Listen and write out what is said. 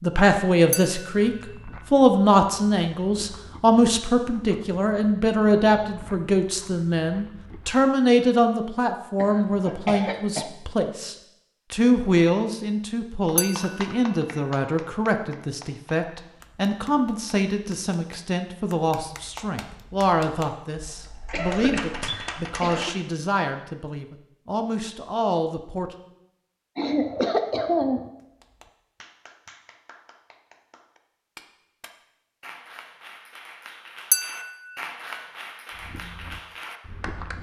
The pathway of this creek, full of knots and angles, almost perpendicular and better adapted for goats than men, terminated on the platform where the plank was placed. 2 wheels and 2 pulleys at the end of the rudder corrected this defect and compensated to some extent for the loss of strength. Laura thought this, believed it, because she desired to believe it. Almost all the port...